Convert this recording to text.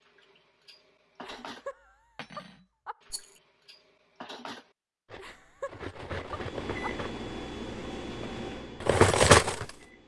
(no speech)